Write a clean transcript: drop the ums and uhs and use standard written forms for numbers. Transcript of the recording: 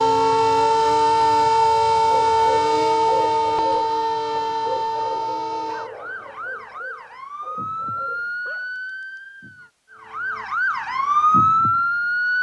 (no speech)